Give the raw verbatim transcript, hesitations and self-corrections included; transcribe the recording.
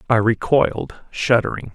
I recoiled, shuddering.